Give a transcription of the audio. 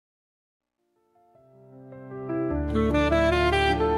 (no speech)